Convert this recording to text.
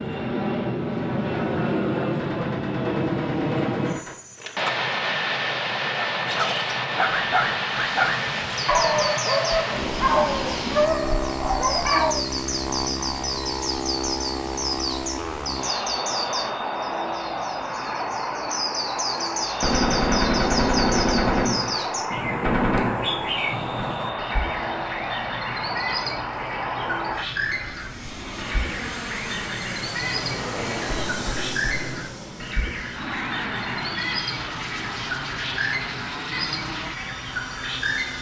(no speech)